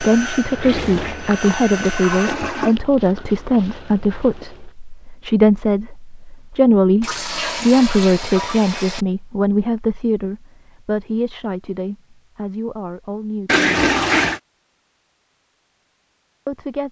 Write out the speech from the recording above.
Then she took her seat at the head of the table and told us to stand at the foot. She then said: "Generally, the Emperor takes lunch with me when we have the theater, but he is shy today, as you are all new to him." Go together.